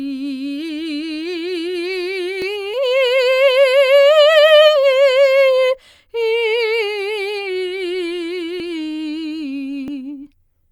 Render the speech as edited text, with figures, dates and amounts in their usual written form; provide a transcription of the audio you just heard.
(no speech)